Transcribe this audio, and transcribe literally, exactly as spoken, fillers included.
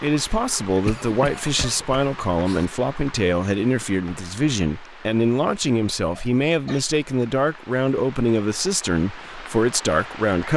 It is possible that the whitefish's spinal column and flopping tail had interfered with his vision, and in launching himself he may have mistaken the dark, round opening of the cistern for its dark, round cover.